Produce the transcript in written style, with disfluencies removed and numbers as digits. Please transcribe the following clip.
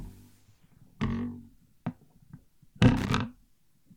(no speech)